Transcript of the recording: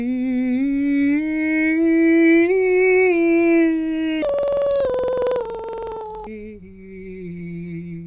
(no speech)